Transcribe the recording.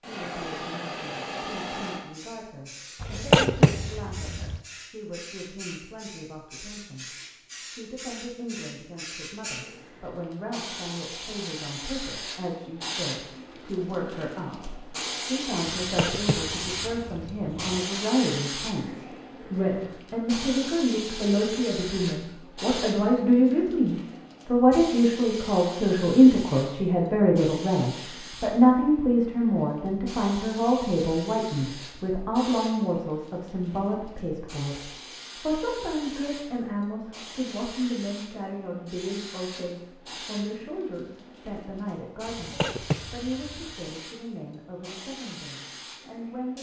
She would give him plenty of occupation. She defended England against his mother, but when Ralph found it favored on purpose, as she said, to work her up, she found herself able to defer from him on a variety of points. Well, and Mr. Hooker makes a loyalty of agreement. What advice do you give me? For what is usually called social intercourse, she had very little relish, but nothing pleased her more than to find her hall table whitened with oblong morsels of symbolic pasteboard. For some pancakes and Amos was watching the men carrying out bales or kegs on their shoulders, spent the night at gardening, but he was to stay to the men over the second day, and when the